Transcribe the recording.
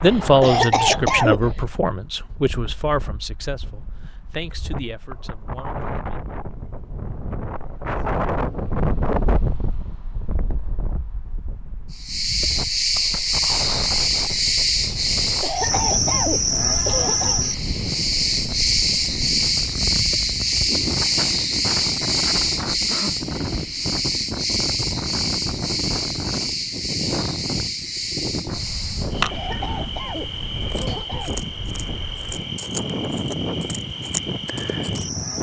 Then follows a description of her performance, which was far from successful, thanks to the efforts of one of her